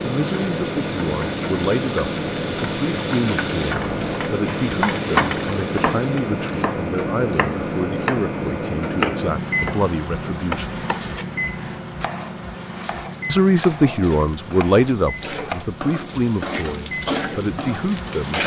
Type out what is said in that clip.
The miseries of the poor were lightened up with a sweet gleam of joy, but it behooved them to make a timely retreat from their island before the Iroquois came to exact bloody retribution. The miseries of the Hurons were lighted up with a brief gleam of joy, but it behooved them